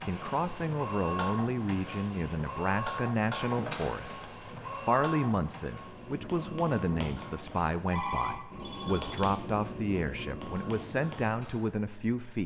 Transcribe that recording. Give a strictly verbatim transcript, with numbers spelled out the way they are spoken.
In crossing over a lonely region near the Nebraska National Forest, Farley Munson, which was one of the names the spy went by, was dropped off the airship when it was sent down to within a few feet